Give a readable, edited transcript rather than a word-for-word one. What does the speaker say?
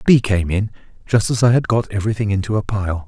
B came in, just as I had got everything into a pile.